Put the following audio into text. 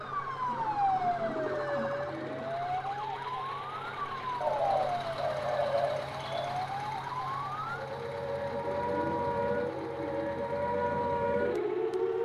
(no speech)